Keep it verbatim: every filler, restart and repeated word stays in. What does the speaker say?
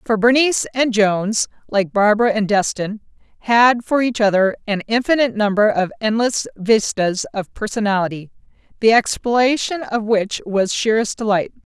For Bernice and Jones, like Barbara and Destin, had for each other an infinite number of endless vistas of personality, the exploration of which was sheerest delight.